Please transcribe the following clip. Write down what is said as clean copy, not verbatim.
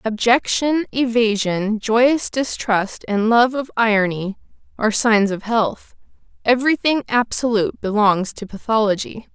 Objection, evasion, joyous distrust, and love of irony are signs of health. Everything absolute belongs to pathology.